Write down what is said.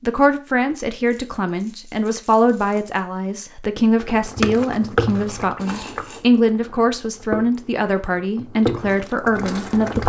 The court of France adhered to Clement, and was followed by its allies, the King of Castile and the King of Scotland. England, of course, was thrown into the other party, and declared for Urban, and of the